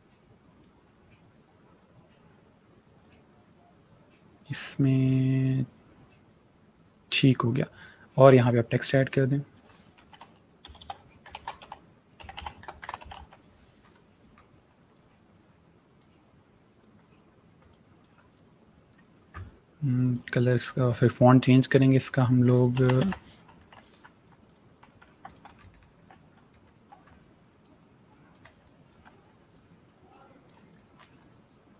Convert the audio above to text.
इसमें ठीक हो गया। और यहाँ पे आप टेक्स्ट ऐड कर दें। कलर्स का फिर फॉन्ट चेंज करेंगे इसका हम लोग